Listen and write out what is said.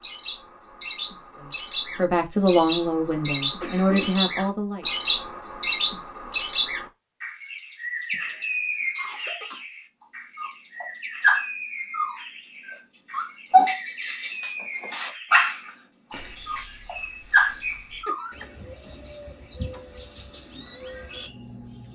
Her back to the long, low window in order to have all the light.